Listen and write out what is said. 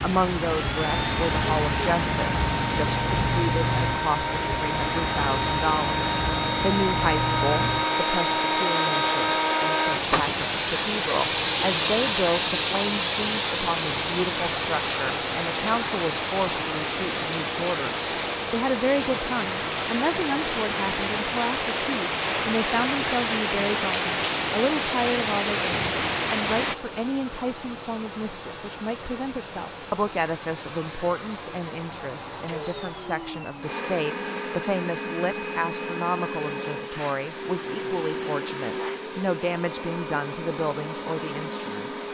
Among those wrecked were the Hall of Justice, just completed at a cost of $300,000, the new high school, the Presbyterian Church, and St. Patrick's Cathedral. As they built, the flames seized upon this beautiful structure, and the council was forced to retreat to new quarters. They had a very good time, and nothing untoward happened until after tea, when they found themselves in the berry garden, a little tired of all their games, and ripe for any enticing form of mischief which might present itself. Public edifice of importance and interest in a different section of the state, the famous Lick Astronomical Observatory, was equally fortunate, no damage being done to the buildings or the instruments.